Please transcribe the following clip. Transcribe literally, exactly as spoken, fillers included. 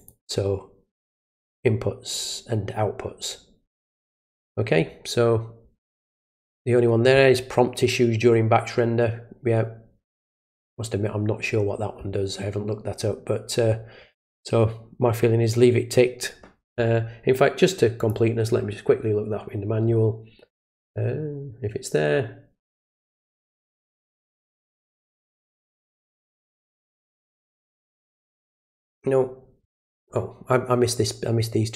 So inputs and outputs. Okay, so the only one there is prompt issues during batch render. Yeah, must admit I'm not sure what that one does. I haven't looked that up, but uh, so my feeling is leave it ticked. Uh, in fact, just to completeness, let me just quickly look that up in the manual. Uh, if it's there. No. Oh, I, I missed this. I missed these two.